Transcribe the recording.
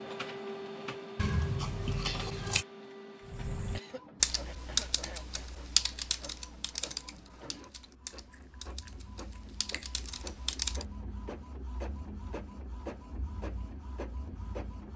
(no speech)